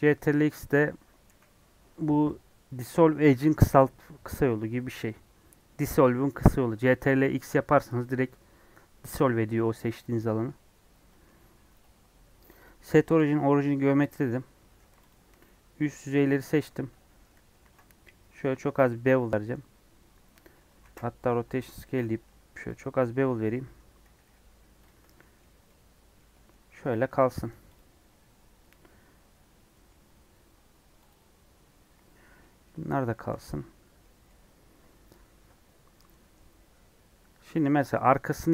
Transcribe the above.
CTRL-X de bu Dissolve Edge'in kısa yolu gibi bir şey. Dissolve'un kısa yolu. CTRL-X yaparsanız direkt dissolve ediyor o seçtiğiniz alanı. Set Origin geometri dedim. Üst yüzeyleri seçtim. Şöyle çok az bir bevel vereceğim. Hatta Rotation Scale deyip şöyle çok az bevel vereyim. Şöyle kalsın. Bunlar da kalsın. Şimdi mesela arkasını